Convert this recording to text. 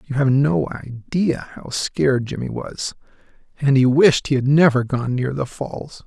You have no idea how scared Jimmy was, and he wished he had never gone near the falls.